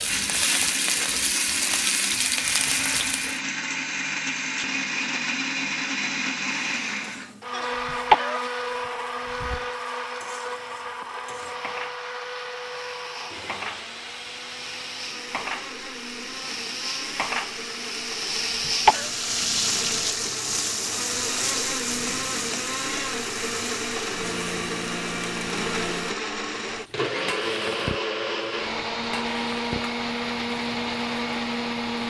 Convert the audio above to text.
(no speech)